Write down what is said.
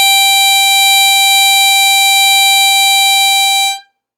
(no speech)